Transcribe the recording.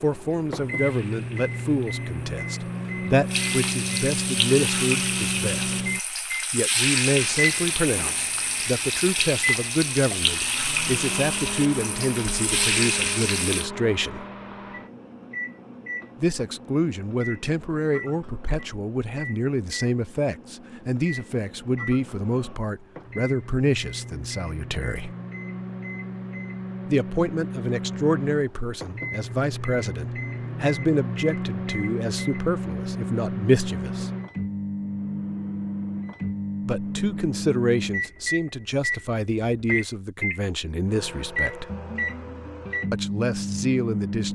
For forms of government let fools contest. That which is best administered is best. Yet we may safely pronounce that the true test of a good government is its aptitude and tendency to produce a good administration. This exclusion, whether temporary or perpetual, would have nearly the same effects, and these effects would be, for the most part, rather pernicious than salutary. The appointment of an extraordinary person as vice president has been objected to as superfluous, if not mischievous. But two considerations seem to justify the ideas of the convention in this respect. Much less zeal in the district